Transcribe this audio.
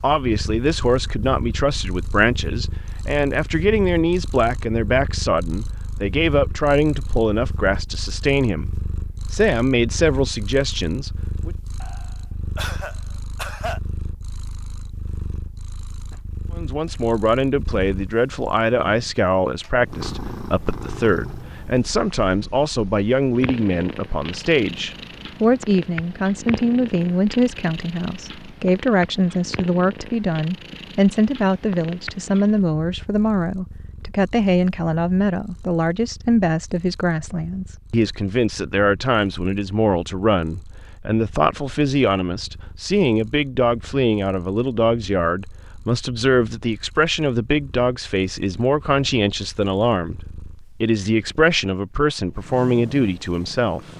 Obviously, this horse could not be trusted with branches, and after getting their knees black and their backs sodden, they gave up trying to pull enough grass to sustain him. Sam made several suggestions, once more brought into play the dreadful eye-to-eye scowl as practiced up at the third, and sometimes also by young leading men upon the stage. Towards evening, Constantine Levin went to his counting house, gave directions as to the work to be done, and sent about the village to summon the mowers for the morrow, to cut the hay in Kalinov meadow, the largest and best of his grasslands. He is convinced that there are times when it is moral to run, and the thoughtful physiognomist, seeing a big dog fleeing out of a little dog's yard, must observe that the expression of the big dog's face is more conscientious than alarmed. It is the expression of a person performing a duty to himself.